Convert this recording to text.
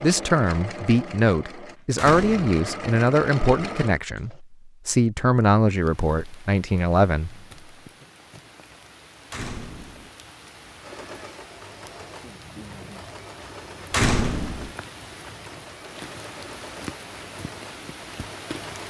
This term, beat note, is already in use in another important connection. See Terminology Report, 1911.